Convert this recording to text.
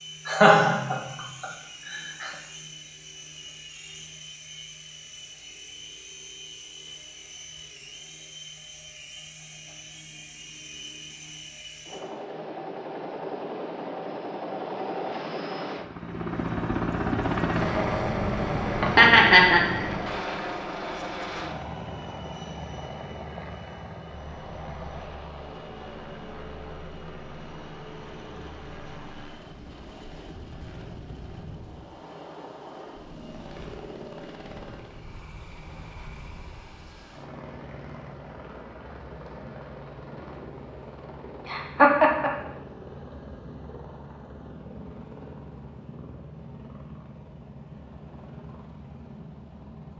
(no speech)